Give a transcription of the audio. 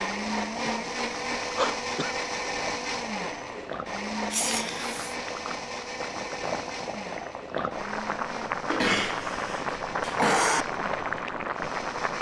(no speech)